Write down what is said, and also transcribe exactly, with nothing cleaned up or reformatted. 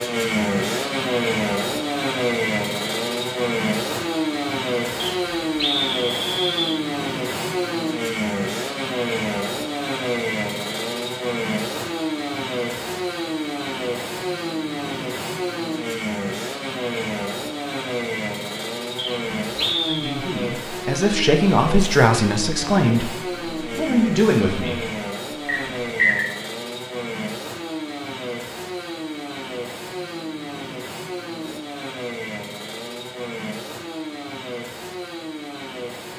As if shaking off his drowsiness, exclaimed, "What are you doing with me?"